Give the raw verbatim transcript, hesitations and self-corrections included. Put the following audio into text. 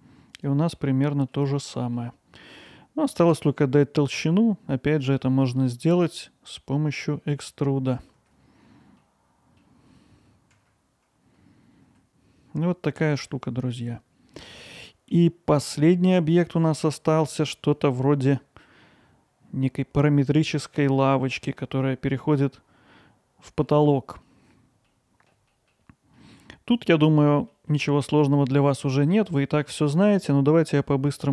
И у нас примерно то же самое. Ну, осталось только дать толщину. Опять же, это можно сделать с помощью экструда. Вот такая штука, друзья. И последний объект у нас остался что-то вроде некой параметрической лавочки, которая переходит в потолок. Тут, я думаю, ничего сложного для вас уже нет. Вы и так все знаете. Но давайте я по-быстрому